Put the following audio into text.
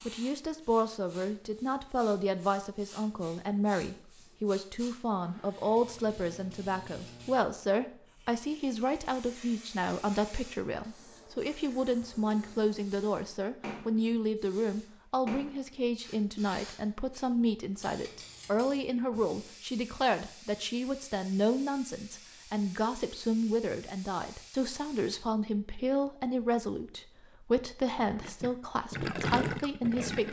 But Eustace Borlsover did not follow the advice of his uncle and marry. He was too fond of old slippers and tobacco. "Well, sir, I see he's right out of reach now on that picture rail, so if you wouldn't mind closing the door, sir, when you leave the room, I'll bring his cage in to-night and put some meat inside it." Early in her rule she declared that she would stand no nonsense, and gossip soon withered and died. So Saunders found him pale and irresolute, with the hand still clasped tightly in his face.